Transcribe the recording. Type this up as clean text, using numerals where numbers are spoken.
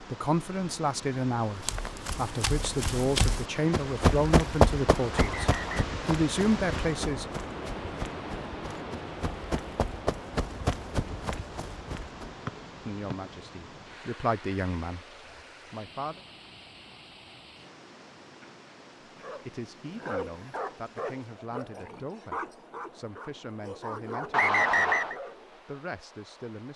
The conference lasted an hour, after which the doors of the chamber were thrown open to the courtiers, who resumed their places. "Your Majesty," replied the young man, "my father... It is even known that the king has landed at Dover. Some fishermen saw him enter the market. The rest is still a mystery."